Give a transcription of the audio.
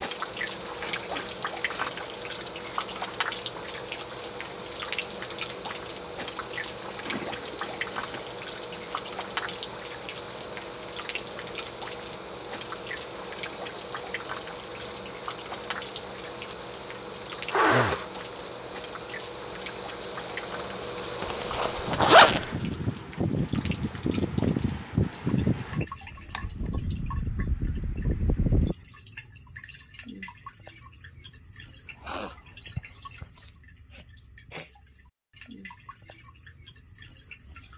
(no speech)